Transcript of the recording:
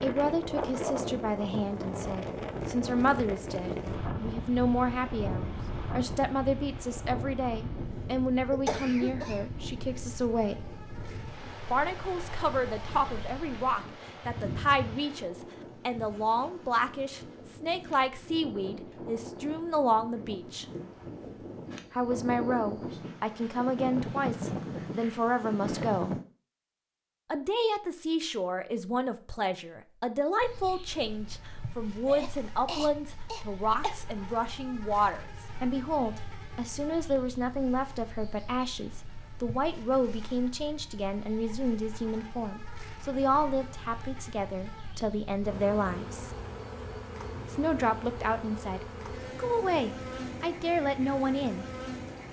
A brother took his sister by the hand and said, "Since our mother is dead, we have no more happy hours. Our stepmother beats us every day, and whenever we come near her, she kicks us away. Barnacles cover the top of every rock that the tide reaches, and the long, blackish, snake-like seaweed is strewn along the beach." "How is my row? I can come again twice, then forever must go." A day at the seashore is one of pleasure, a delightful change from woods and uplands to rocks and rushing waters. And behold, as soon as there was nothing left of her but ashes, the white roe became changed again and resumed his human form. So they all lived happily together till the end of their lives. Snowdrop looked out and said, "Go away! I dare let no one in."